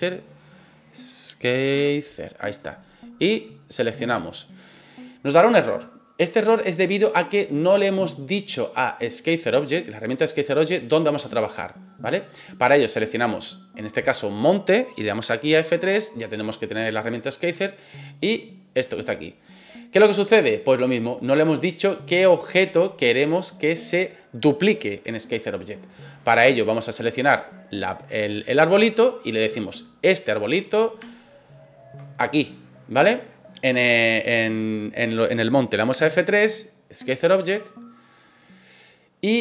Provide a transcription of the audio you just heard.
Sketcher, ahí está. Y seleccionamos. Nos dará un error. Este error es debido a que no le hemos dicho a Sketcher Object, la herramienta Sketcher Object, dónde vamos a trabajar, ¿vale? Para ello seleccionamos, en este caso, un monte, y le damos aquí a F3, ya tenemos que tener la herramienta Sketcher, y esto que está aquí. ¿Qué es lo que sucede? Pues lo mismo, no le hemos dicho qué objeto queremos que se duplique en Sketcher Object. Para ello vamos a seleccionar el arbolito y le decimos este arbolito aquí, ¿vale? En el monte le damos a F3, Sketcher Object,